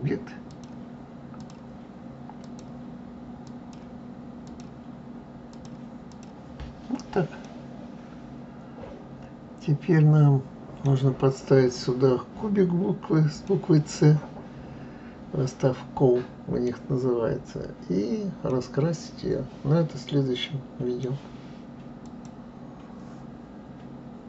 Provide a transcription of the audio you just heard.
Нет. Вот так. Теперь нам нужно подставить сюда кубик буквы с буквой С. Расстав кол у них называется. И раскрасить ее. Но это в следующем видео.